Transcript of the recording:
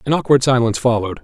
An awkward silence followed.